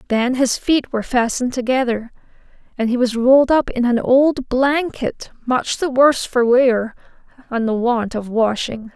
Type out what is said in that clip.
Then his feet were fastened together, and he was rolled up in an old blanket, much the worse for wear and the want of washing.